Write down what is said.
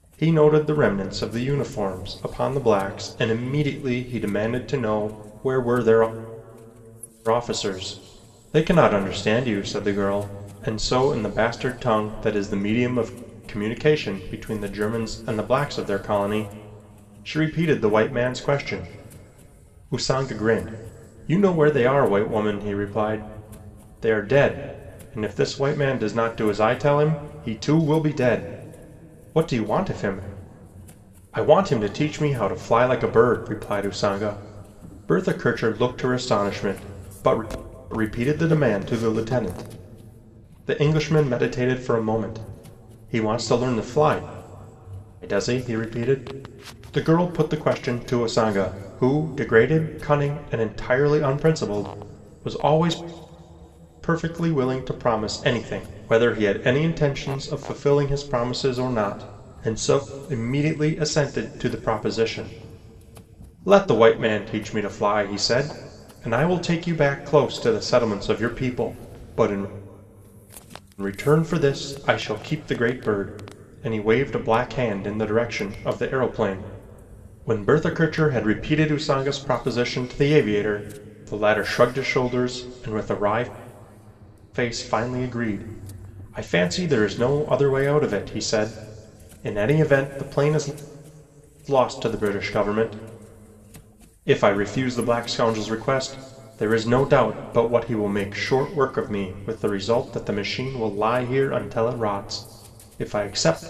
He noted the remnants of the uniforms upon the blacks, and immediately he demanded to know where were their officers. "They cannot understand you," said the girl, and so in the bastard tongue that is the medium of communication between the Germans and the blacks of their colony, she repeated the white man's question. Usanga grinned. "You know where they are, white woman," he replied. "They are dead, and if this white man does not do as I tell him, he too will be dead." "What do you want of him?" "I want him to teach me how to fly like a bird," replied Usanga. Bertha Kircher looked her astonishment, but repeated the demand to the lieutenant. The Englishman meditated for a moment. "He wants to learn to fly, does he?" he repeated. The girl put the question to Usanga, who, degraded, cunning, and entirely unprincipled, was always perfectly willing to promise anything, whether he had any intentions of fulfilling his promises or not, and so immediately assented to the proposition. "Let the white man teach me to fly," he said, "and I will take you back close to the settlements of your people, but in return for this I shall keep the great bird," and he waved a black hand in the direction of the aeroplane. When Bertha Kircher had repeated Usanga's proposition to the aviator, the latter shrugged his shoulders, and with a wry face finally agreed. "I fancy there is no other way out of it," he said. "In any event, the plane is lost to the British government. If I refuse the black scoundrel's request, there is no doubt but what he will make short work of me, with the result that the machine will lie here until it rots. If I accept